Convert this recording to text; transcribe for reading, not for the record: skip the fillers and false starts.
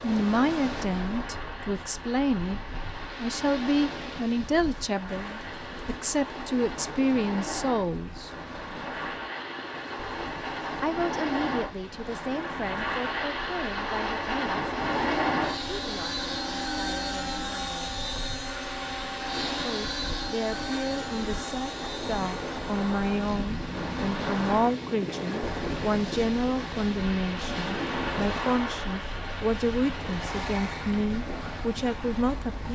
In my attempt to explain it, I shall be unintelligible, except to experienced souls. I wrote immediately to the same friend for procuring by what means I might execute the offer of inspiring him in Hungary. First they appear in the sight that from my own and from all creatures one general condemnation. My conscience was a witness against me which I could not appeal